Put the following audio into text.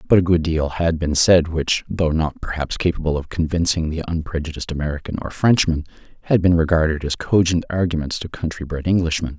But a good deal had been said which, though not perhaps capable of convincing the unprejudiced American or Frenchman, had been regarded as cogent arguments to country-bred Englishmen.